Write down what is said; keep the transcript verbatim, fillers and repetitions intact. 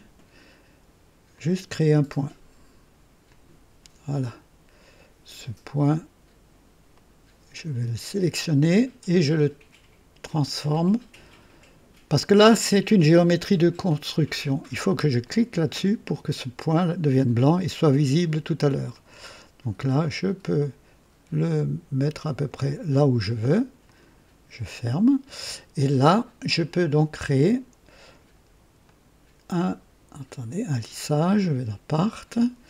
Juste créer un point. Voilà. Ce point, je vais le sélectionner et je le transforme. Parce que là, c'est une géométrie de construction. Il faut que je clique là-dessus pour que ce point devienne blanc et soit visible tout à l'heure. Donc là, je peux le mettre à peu près là où je veux. Je ferme. Et là, je peux donc créer un, attendez, un lissage. Je vais dans Part.